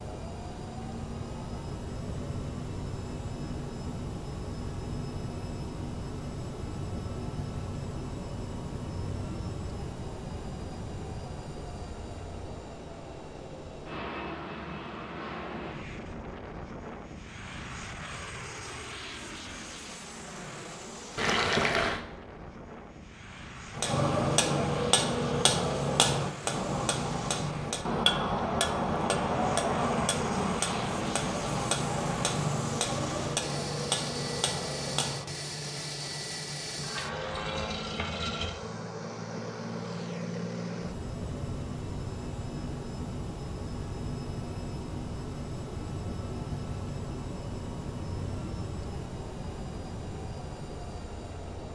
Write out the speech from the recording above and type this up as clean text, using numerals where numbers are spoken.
(no speech)